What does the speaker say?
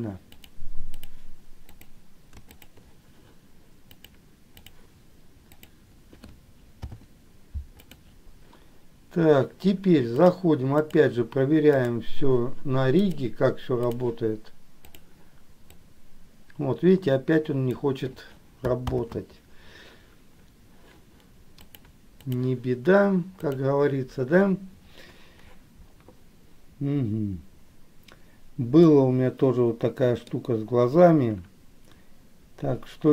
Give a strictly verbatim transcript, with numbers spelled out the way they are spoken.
No. Так, теперь заходим, опять же проверяем все на риге, как все работает. Вот видите, опять он не хочет работать. Не беда, как говорится, да? Угу. Была у меня тоже вот такая штука с глазами. Так, что